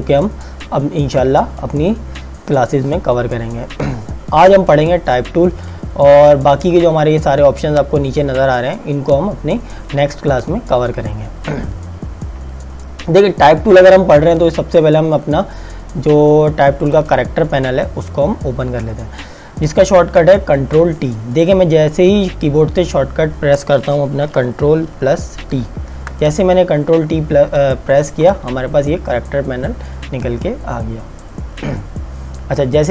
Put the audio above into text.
कि हम अब इंशाल्लाह अपनी क्लासेस में कवर करेंगे। आज हम पढ़ेंगे टाइप टूल, और बाकी के जो हमारे ये सारे ऑप्शंस आपको नीचे नज़र आ रहे हैं इनको हम अपने नेक्स्ट क्लास में कवर करेंगे। देखिए टाइप टूल अगर हम पढ़ रहे हैं तो सबसे पहले हम अपना जो टाइप टूल का कैरेक्टर पैनल है उसको हम ओपन कर लेते हैं, जिसका शॉर्टकट है Ctrl+T। देखिए मैं जैसे ही कीबोर्ड से शॉर्टकट प्रेस करता हूँ अपना Ctrl+T, जैसे मैंने Ctrl+T प्रेस किया हमारे पास ये कैरेक्टर पैनल निकल के आ गया। अच्छा, जैसे